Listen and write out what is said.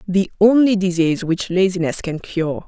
the only disease which laziness can cure.